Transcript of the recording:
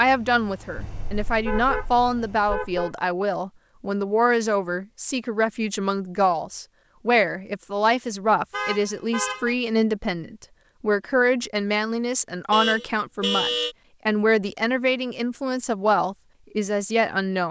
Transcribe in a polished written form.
I have done with her, and if I do not fall on the battlefield, I will, when the war is over, seek a refuge among the Gauls, where, if the life is rough, it is at least free and independent, where courage and manliness and honor count for much, and where the enervating influence of wealth is as yet unknown.